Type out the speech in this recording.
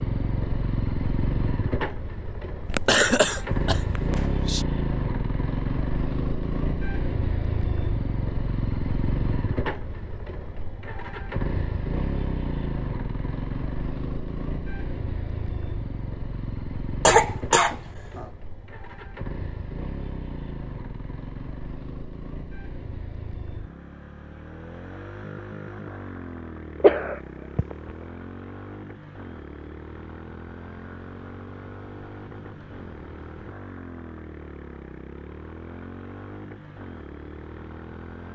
(no speech)